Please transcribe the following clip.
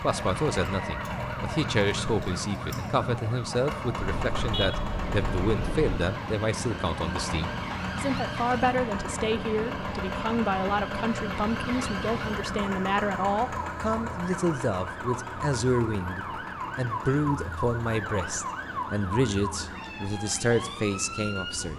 Passepartout said nothing, but he cherished hope in secret and comforted himself with the reflection that if the wind failed them, they might still count on the steam. Isn't that far better than to stay here, to be hung by a lot of country bumpkins who don't understand the matter at all? Come, little dove with azure wing, and brood upon my breast. And Bridget, with a disturbed face, came upstairs.